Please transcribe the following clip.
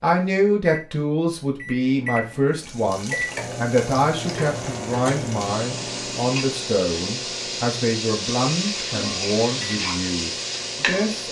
I knew that tools would be my first one and that I should have to grind mine on the stone, as they were blunt and worn with use. This